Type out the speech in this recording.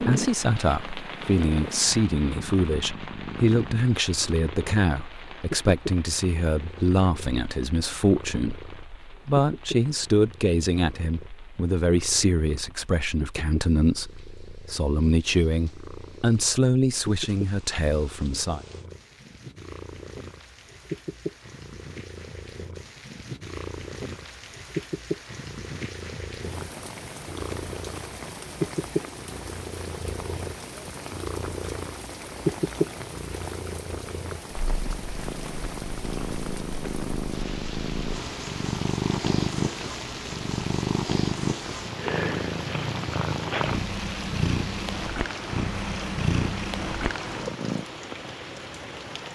As he sat up, feeling exceedingly foolish, he looked anxiously at the cow, expecting to see her laughing at his misfortune. But she stood gazing at him with a very serious expression of countenance, solemnly chewing and slowly swishing her tail from sight.